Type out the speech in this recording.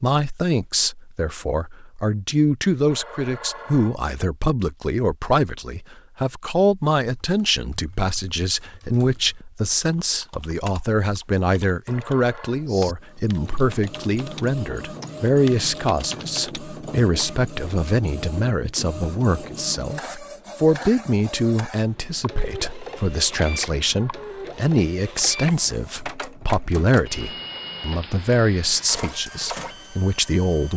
My thanks, therefore, are due to those critics who, either publicly or privately, have called my attention to passages in which the sense of the author has been either incorrectly or imperfectly rendered. Various causes, irrespective of any demerits of the work itself, forbid me to anticipate for this translation any extensive popularity of the various speeches in which the old